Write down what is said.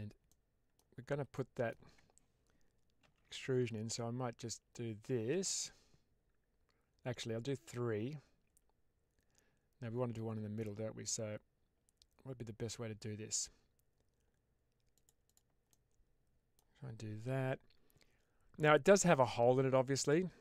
And we're going to put that extrusion in, so I might just do this. Actually, I'll do 3. Now we want to do one in the middle, don't we? So what would be the best way to do this? Try and do that. Now it does have a hole in it, obviously,